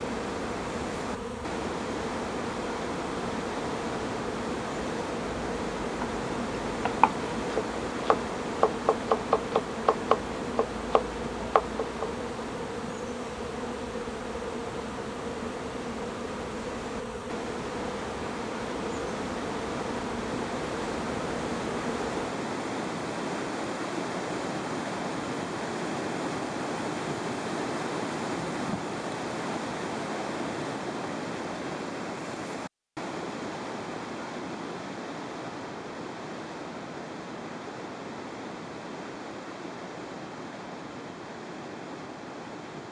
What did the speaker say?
(no speech)